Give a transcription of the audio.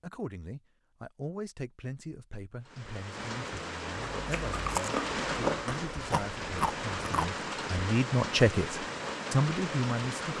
Accordingly, I always take plenty of paper and pens wherever I go, so that when the desire for ink comes to me, I need not check it. Somebody whom I mistook